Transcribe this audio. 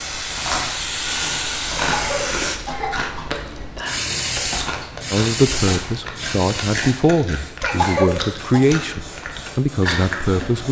Only the purpose which God had before him is the work of creation, and because that purpose